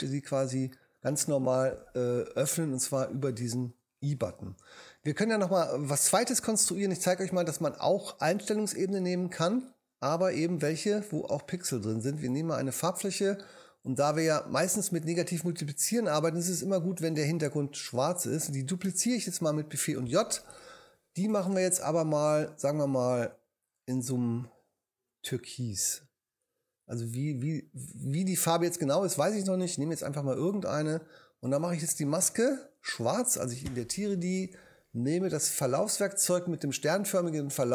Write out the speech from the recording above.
sie quasi ganz normal öffnen, und zwar über diesen I-Button. Wir können ja noch mal was Zweites konstruieren. Ich zeige euch mal, dass man auch Einstellungsebene nehmen kann, aber eben welche, wo auch Pixel drin sind. Wir nehmen mal eine Farbfläche, und da wir ja meistens mit negativ multiplizieren arbeiten, ist es immer gut, wenn der Hintergrund schwarz ist. Die dupliziere ich jetzt mal mit Befehl und J. Die machen wir jetzt aber mal, sagen wir mal, in so einem Türkis. Also wie die Farbe jetzt genau ist, weiß ich noch nicht. Ich nehme jetzt einfach mal irgendeine, und dann mache ich jetzt die Maske schwarz. Also ich invertiere die, nehme das Verlaufswerkzeug mit dem sternförmigen Verlauf